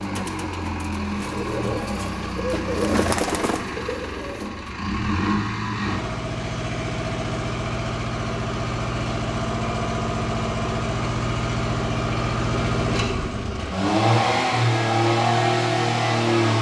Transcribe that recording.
(no speech)